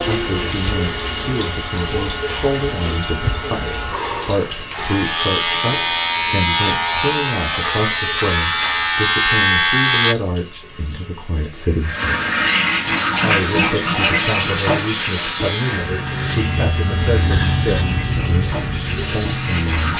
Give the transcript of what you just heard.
After a few minutes, 2 of the cannibals folded out into the fire. Part 3 Part cut and went swinging off across the square, disappearing through the red arch into the quiet city. Harry woke up to the sound of a weakness immediately. He sat in the bed with still.